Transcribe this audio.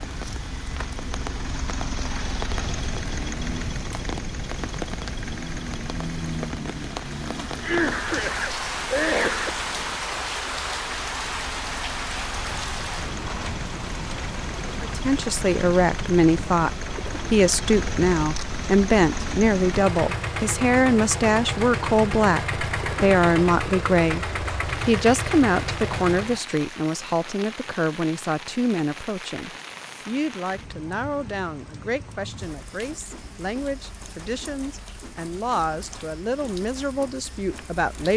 Pretentiously erect, Minnie thought. He is stooped now, and bent, nearly double. His hair and mustache were coal black. They are a motley gray. He had just come out to the corner of the street and was halting at the curb when he saw two men approaching. You'd like to narrow down a great question of race, language, traditions, and laws to a little miserable dispute about labor.